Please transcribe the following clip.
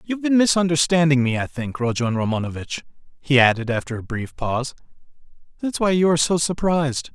You've been misunderstanding me, I think, Rodion Romanovich, he added after a brief pause. That's why you are so surprised.